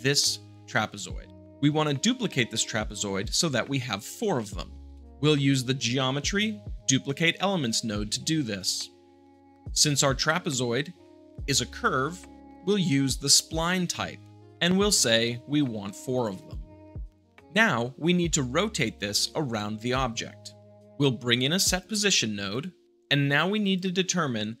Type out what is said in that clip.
this trapezoid. We want to duplicate this trapezoid so that we have 4 of them. We'll use the Geometry Duplicate Elements node to do this. Since our trapezoid is a curve, we'll use the spline type, and we'll say we want 4 of them. Now we need to rotate this around the object. We'll bring in a set position node, and now we need to determine